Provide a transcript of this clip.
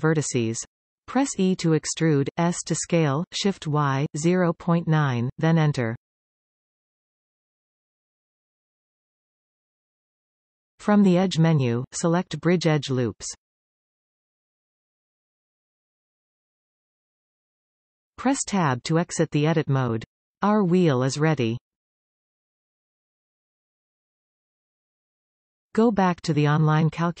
vertices. Press E to extrude, S to scale, Shift Y, 0.9, then enter. From the Edge menu, select Bridge Edge Loops. Press Tab to exit the edit mode. Our wheel is ready. Go back to the online calculator.